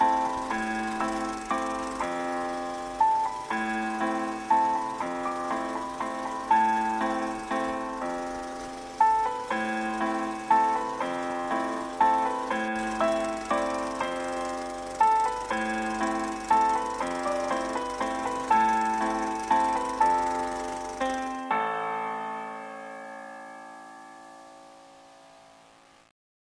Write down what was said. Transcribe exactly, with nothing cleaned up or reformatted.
(no speech)